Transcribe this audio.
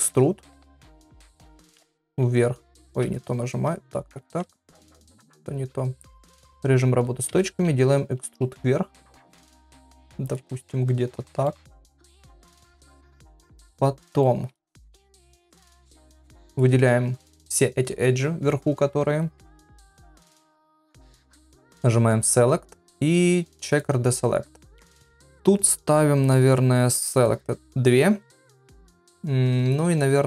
экструд вверх. Ой, не то нажимаю. Так. Это не то. Режим работы с точками. Делаем экструд вверх. Допустим, где-то так. Потом выделяем все эти эджи вверху, которые. Нажимаем Select и Checker Deselect. Тут ставим, наверное, Select 2. Ну и, наверное,